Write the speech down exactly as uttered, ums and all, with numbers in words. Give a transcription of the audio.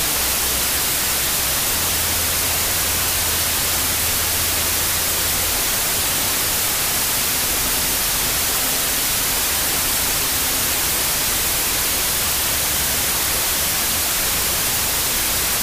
(no speech)